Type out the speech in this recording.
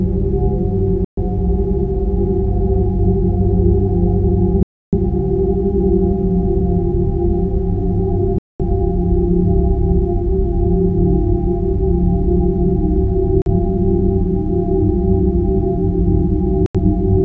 (no speech)